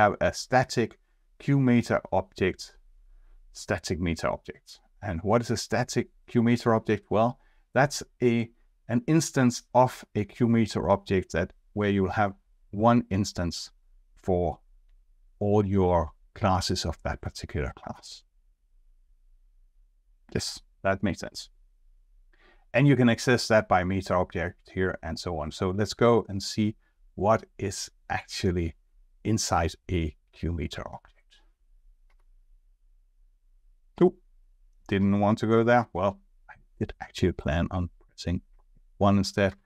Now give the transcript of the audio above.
have a static QMeter object, static meter object. And what is a static QMeter object? Well, that's an instance of a QMeter object where you'll have one instance for all your classes of that particular class. Yes, that makes sense. And you can access that by meter object here and so on. So let's go and see what is actually inside a QMeter object. Oh, didn't want to go there. Well, I did actually plan on pressing 1 instead.